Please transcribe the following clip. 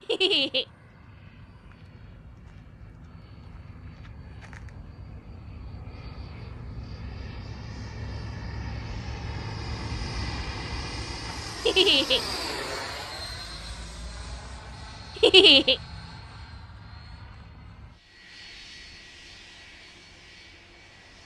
(no speech)